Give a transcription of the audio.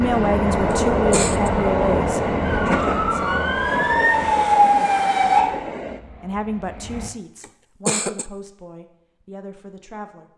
Mail wagons with 2-wheel cabriolets and having but 2 seats, one for the postboy, the other for the traveler.